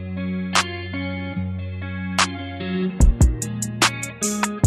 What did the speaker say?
(no speech)